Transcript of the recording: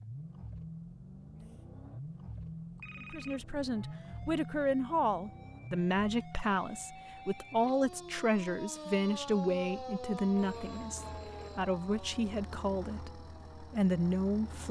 Prisoners present, Whitaker and Hall. The magic palace, with all its treasures, vanished away into the nothingness out of which he had called it, and the gnome